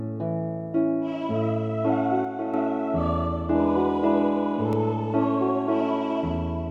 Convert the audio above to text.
(no speech)